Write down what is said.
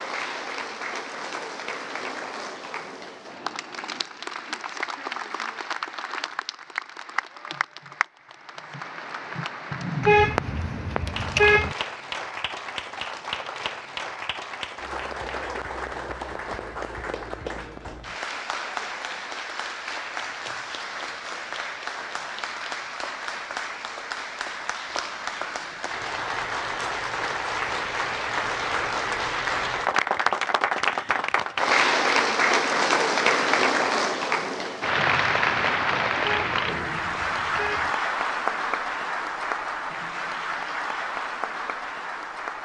(no speech)